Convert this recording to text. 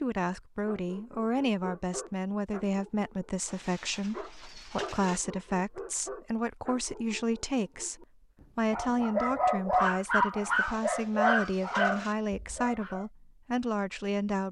You would ask Brody, or any of our best men, whether they have met with this affection, what class it affects, and what course it usually takes. My Italian doctor implies that it is the passing malady of men highly excitable, and largely endowed